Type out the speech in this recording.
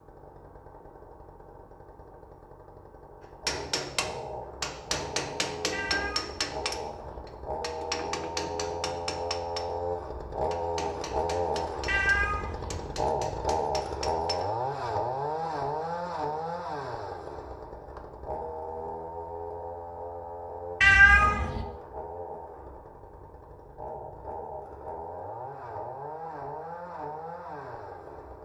(no speech)